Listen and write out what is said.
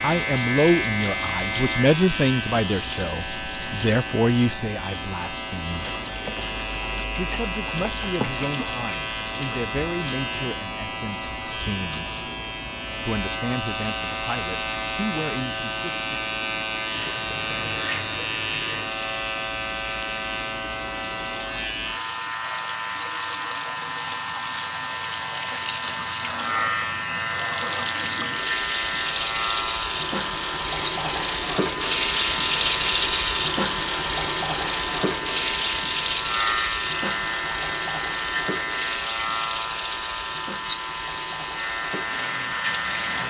I am low in your eyes, which measure things by their show. Therefore you say I blaspheme. His subjects must be of his own kind, in their very nature and essence, kings. To understand his answer to Pilate, see wherein consists the